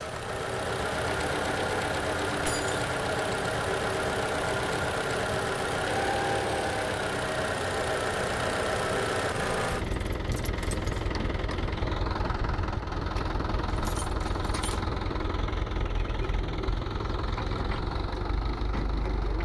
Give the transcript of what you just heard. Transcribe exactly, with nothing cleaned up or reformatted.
(no speech)